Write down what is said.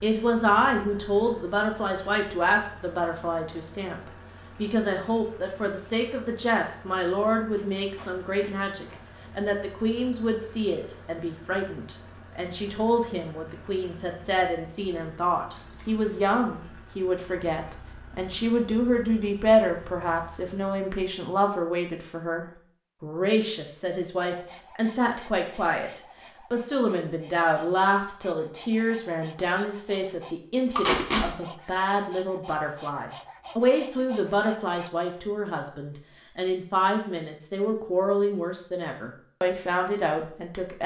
It was I who told the butterfly's wife to ask the butterfly to stamp, because I hoped that for the sake of the jest my lord would make some great magic, and that the queens would see it and be frightened. And she told him what the queens had said and seen and thought. He was young, he would forget, and she would do her duty better, perhaps, if no impatient lover waited for her. "Gracious!" said his wife, and sat quite quiet. But Suleiman bin Daoud laughed till the tears ran down his face at the impudence of the bad little butterfly. Away flew the butterfly's wife to her husband, and in 5 minutes they were quarrelling worse than ever. The wife found it out, and took